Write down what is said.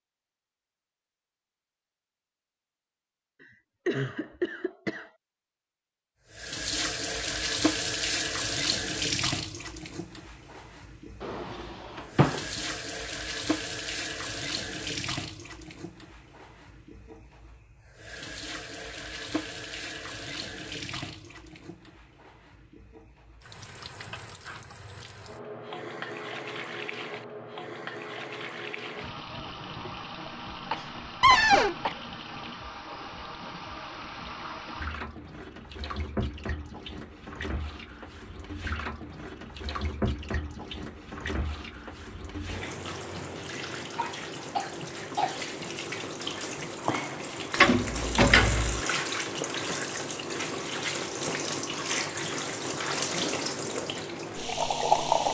(no speech)